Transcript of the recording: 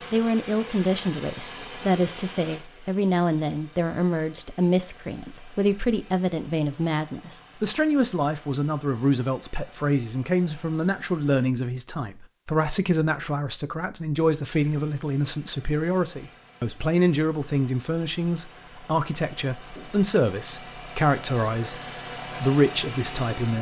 They were an ill-conditioned race; that is to say, every now and then there emerged a miscreant with a pretty evident vein of madness. The strenuous life was another of Roosevelt's pet phrases and came from the natural learnings of his type. Thoracic is a natural aristocrat and enjoys the feeling of a little innocent superiority. Most plain and durable things in furnishings, architecture and service characterize the rich of this type in their